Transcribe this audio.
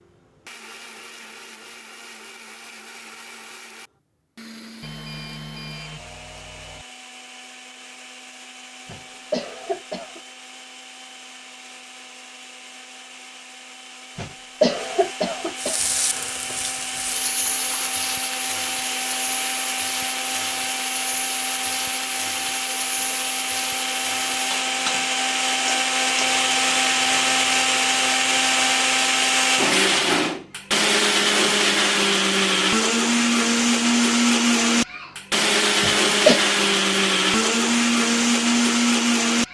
(no speech)